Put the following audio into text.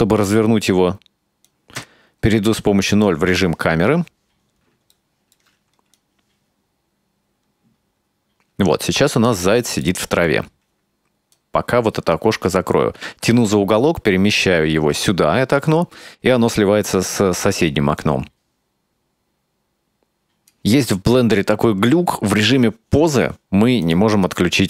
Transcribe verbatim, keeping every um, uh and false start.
Чтобы развернуть его, перейду с помощью ноль в режим камеры. Вот, сейчас у нас заяц сидит в траве. Пока вот это окошко закрою. Тяну за уголок, перемещаю его сюда, это окно, и оно сливается с соседним окном. Есть в блендере такой глюк. В режиме позы мы не можем отключить